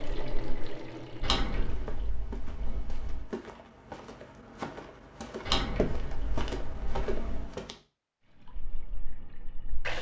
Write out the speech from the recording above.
(no speech)